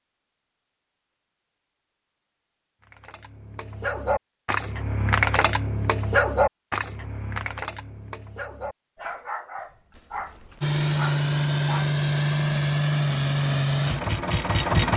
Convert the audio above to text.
(no speech)